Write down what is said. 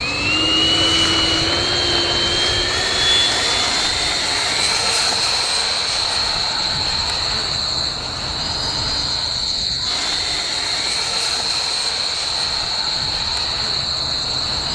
(no speech)